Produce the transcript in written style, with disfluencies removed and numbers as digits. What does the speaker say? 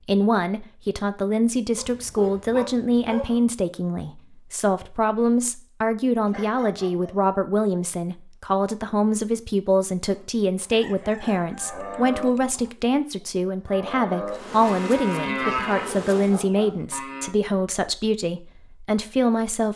In one, he taught the Lindsay District School diligently and painstakingly, solved problems, argued on theology with Robert Williamson, called at the homes of his pupils and took tea in state with their parents, went to a rustic dance or two and played havoc, all unwittingly, with the hearts of the Lindsay maidens, to behold such beauty, and feel myself